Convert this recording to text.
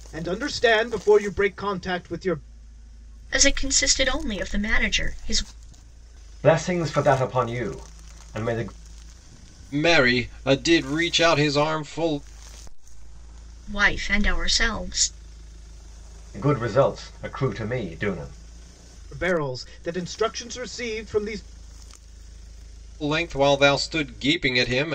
And understand before you break contact with your... As it consisted only of the manager, his... Blessings for that upon you, and may the... Mary did reach out his arm full... wife and ourselves. Good results accrue to me, Dunan. Barrels, that instructions received from these... length while thou stood gaping at him,